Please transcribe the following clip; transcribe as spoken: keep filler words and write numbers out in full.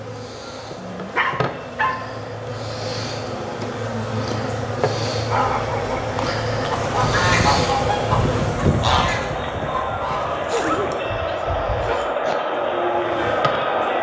(no speech)